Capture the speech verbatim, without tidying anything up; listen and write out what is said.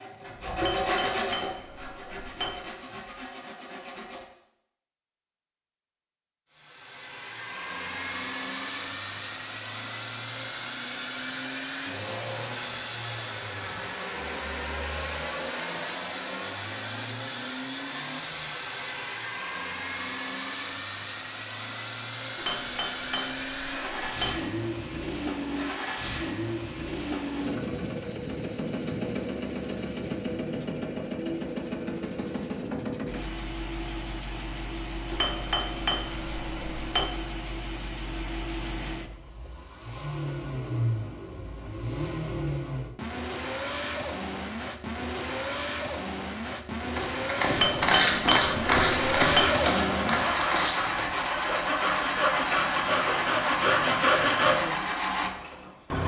(no speech)